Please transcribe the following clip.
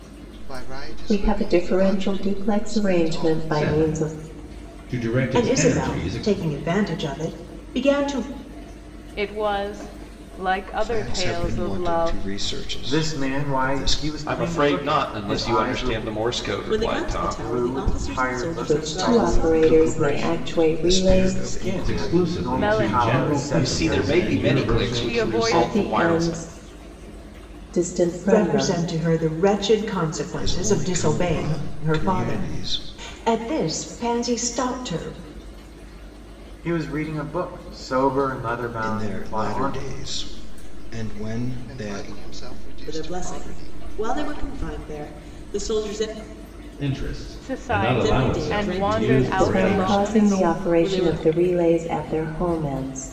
We have a differential duplex arrangement by means of... And Isabel, taking advantage of it, began to... It was like other tales of love. This man, why, he was... I'm afraid not, unless you understand the Morse code, replied Tom. Which two operators may actuate relays. It's exclusive. You see, there may be many clicks we can resolve for wireless. Represent to her the wretched consequences of disobeying her father. At this, Pansy stopped her. He was reading a book, sober and leather-bound. In their latter days, and when they had for their blessing. While they were confined there, the soldiers had interests, society, and wandered out, causing the operation of the relays at their home ends.